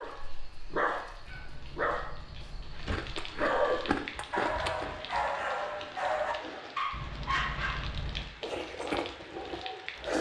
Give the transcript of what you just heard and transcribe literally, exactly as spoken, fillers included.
(no speech)